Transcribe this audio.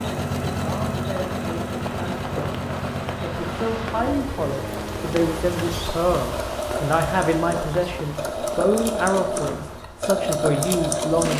It is so painful to be within this term, and I have in my possession bone arrow points such as were used long